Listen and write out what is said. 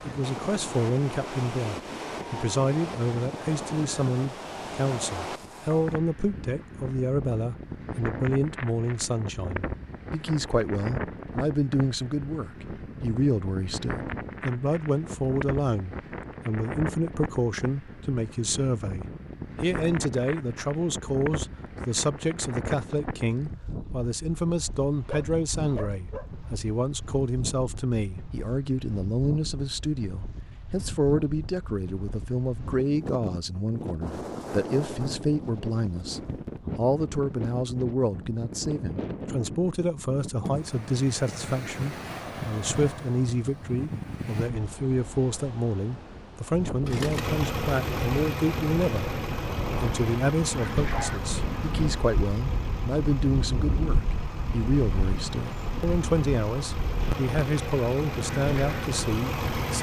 It was a crestfallen Captain Bligh who presided over that hastily summoned council, held on the poop deck of the Arabella in the brilliant morning sunshine. I think he's quite well, and I've been doing some good work. He reeled where he stood. Then Blood went forward alone, and with infinite precaution, to make his survey. Here end today the troubles caused to the subjects of the Catholic King by this infamous Don Pedro Sangre, as he once called himself to me. He argued in the loneliness of his studio, henceforward to be decorated with a film of grey gauze in one corner, that if his fate were blindness, all the Torpenhows in the world could not save him. Transported at first to heights of dizzy satisfaction by the swift and easy victory of their inferior force that morning, the Frenchman was now plunged back and more deeply than ever into the abyss of hopelessness. I think he's quite well, and I've been doing some good work. He reeled where he stood. In 20 hours, he had his parole to stand out to sea